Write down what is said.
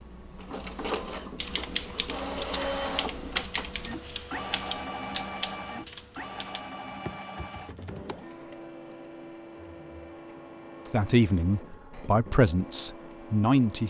That evening, by presents, 90